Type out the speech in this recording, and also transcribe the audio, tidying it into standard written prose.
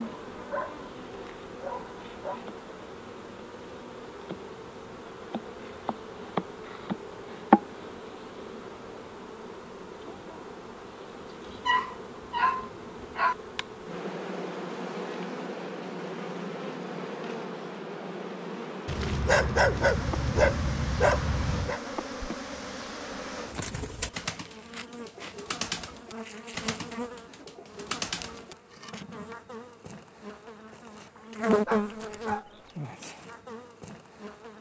(no speech)